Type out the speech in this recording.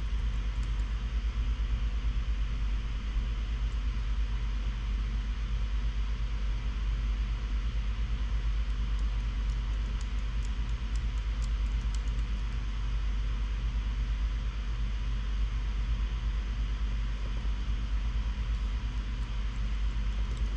(no speech)